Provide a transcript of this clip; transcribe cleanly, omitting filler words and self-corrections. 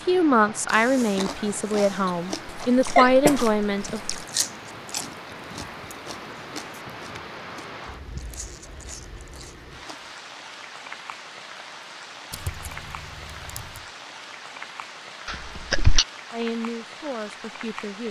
few months I remained peaceably at home, in the quiet enjoyment of buying new stores for future use.